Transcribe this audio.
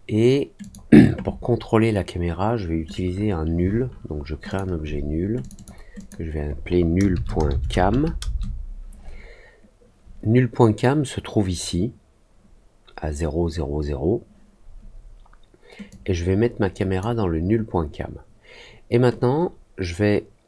Et pour contrôler la caméra, je vais utiliser un nul. Donc je crée un objet nul que je vais appeler nul.cam. Nul.cam se trouve ici à 0, 0, 0. Et je vais mettre ma caméra dans le nul.cam. Et maintenant, je vais